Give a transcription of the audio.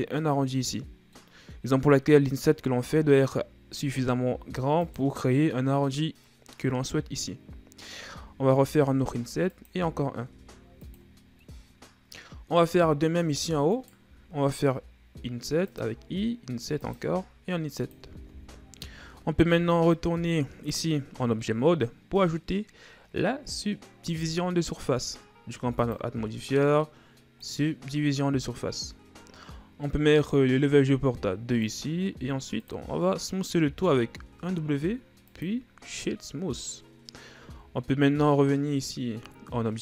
un arrondi ici. Raison pour laquelle l'inset que l'on fait doit être suffisamment grand pour créer un arrondi que l'on souhaite ici. On va refaire un autre inset et encore un. On va faire de même ici en haut. On va faire inset avec i, inset encore et un inset. On peut maintenant retourner ici en objet mode pour ajouter la subdivision de surface. Du coup, on parle add modifier, subdivision de surface. On peut mettre le level viewport à 2 ici et ensuite on va smoother le tout avec un W puis shade smooth. On peut maintenant revenir ici en objet